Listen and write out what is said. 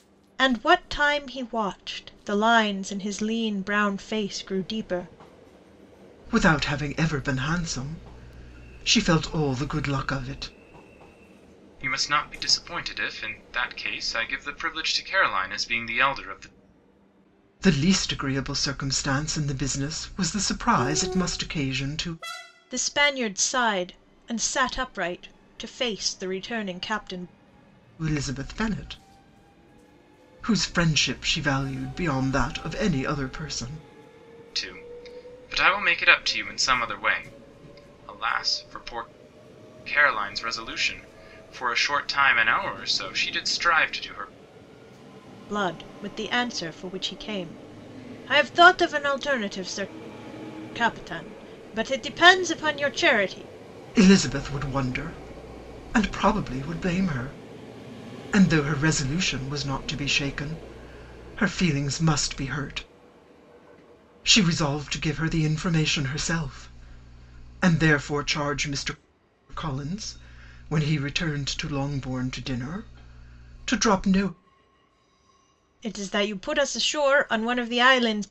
And what time he watched, the lines in his lean brown face grew deeper. Without having ever been handsome, she felt all the good luck of it. You must not be disappointed if, in that case, I give the privilege to Caroline as being the elder of the... The least agreeable circumstance in the business was the surprise it must occasion to... The Spaniard sighed and sat upright to face the returning captain. Elizabeth Bennet, whose friendship she valued beyond that of any other person. Too. But I will make it up to you in some other way. Alas, for poor Caroline's resolution. For a short time, an hour or so, she did strive to do her blood with the answer for which he came. I have thought of an alternative, Sir Capitan, but it depends upon your charity. Elizabeth would wonder, and probably would blame her. And though her resolution was not to be shaken, her feelings must be hurt. She resolved to give her the information herself, and therefore charge Mr. Collins, when he returned to Longbourn to dinner, to drop no... It is that you put us ashore on one of the islands